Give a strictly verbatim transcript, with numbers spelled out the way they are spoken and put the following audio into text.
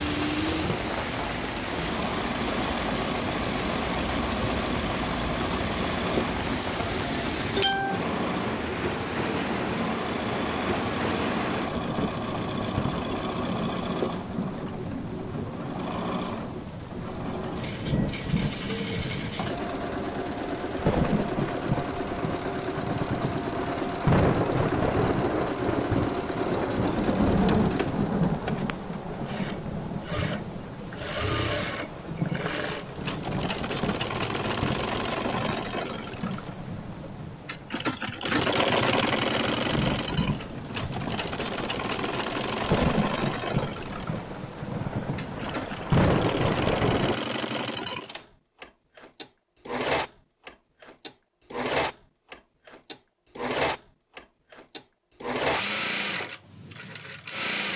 (no speech)